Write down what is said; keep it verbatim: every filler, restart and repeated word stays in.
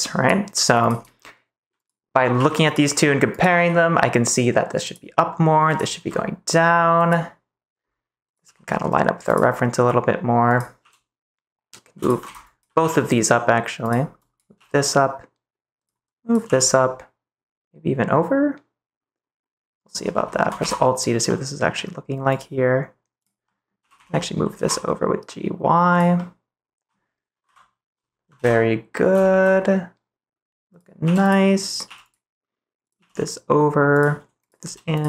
right? So by looking at these two and comparing them, I can see that this should be up more, this should be going down. This can kind of line up with our reference a little bit more. Move both of these up, actually. Move this up, move this up, maybe even over. We'll see about that. Press Alt-C to see what this is actually looking like here. Actually move this over with G Y. Very good. Looking nice. This over, this in.